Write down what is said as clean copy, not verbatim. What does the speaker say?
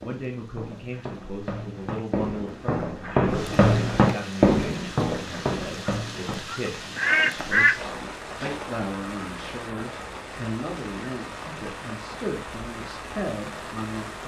One day Mukoki came to the post with a little bundle of fur. Kid. White flower on his shoulders, and another red puppet and skirt on his head on his